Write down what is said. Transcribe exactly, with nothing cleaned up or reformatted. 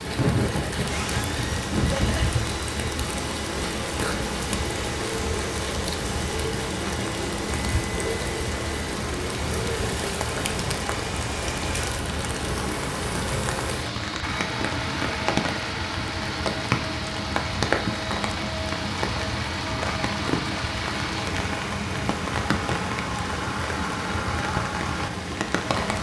(no speech)